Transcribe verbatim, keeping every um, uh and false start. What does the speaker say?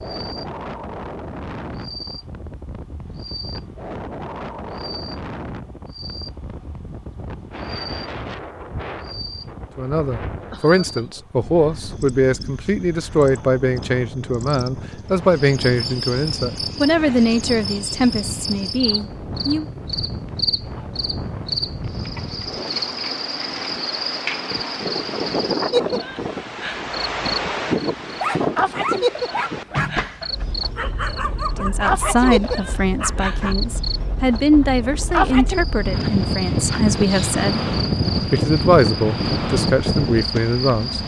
To another. For instance, a horse would be as completely destroyed by being changed into a man as by being changed into an insect. Whatever the nature of these tempests may be, you... outside of France by kings had been diversely interpreted in France, as we have said. It is advisable to sketch them briefly in advance.